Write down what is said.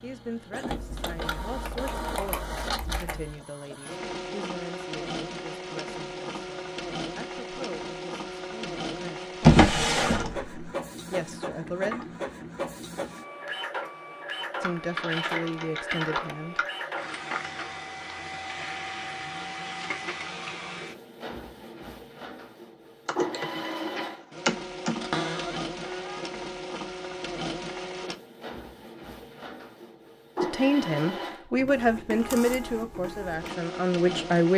He has been threatening society with all sorts of horrors, continued the lady, whose enunciation was correct. Yes, Sir Ethelred? Seemed deferentially the extended hand. Detained him, we would have been committed to a course of action on which I wish